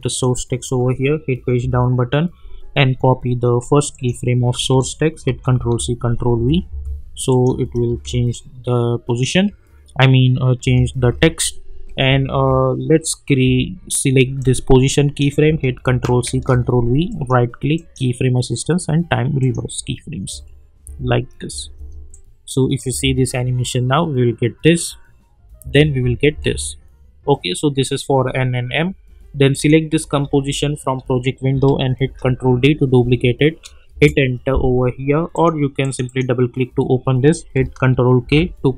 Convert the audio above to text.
the source text over here, hit page down button and copy the first keyframe of source text, hit Ctrl+C, Ctrl+V, so it will change the position, change the text. And let's select this position keyframe, hit Ctrl+C, Ctrl+V, right click, keyframe assistance and time reverse keyframes like this. So if you see this animation now, we will get this, then we will get this. Okay, so this is for N and M. Then select this composition from project window and hit Ctrl+D to duplicate it, hit enter over here, or you can simply double click to open this, hit Ctrl+K to